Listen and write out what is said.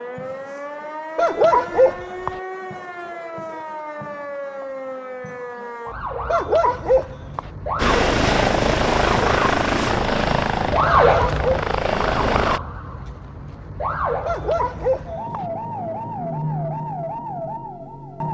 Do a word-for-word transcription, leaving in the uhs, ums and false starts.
(no speech)